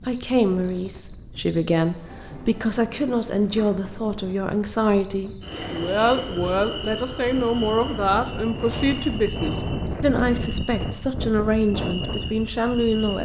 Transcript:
"I came, Maurice," she began, "because I could not endure the thought of your anxiety." "Well, let us say no more of that, and proceed to business." "Even I suspect such an arrangement between Chanlouineau